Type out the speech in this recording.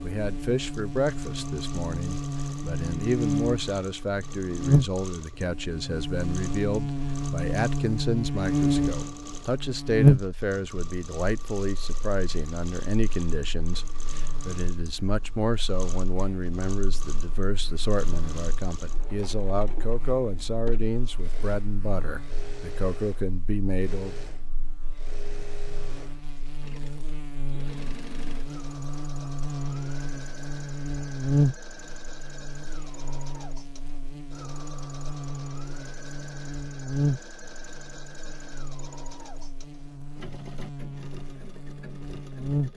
We had fish for breakfast this morning, but an even more satisfactory result of the catches has been revealed by Atkinson's microscope. Such a state of affairs would be delightfully surprising under any conditions, but it is much more so when one remembers the diverse assortment of our company. He has allowed cocoa and sardines with bread and butter. The cocoa can be made over.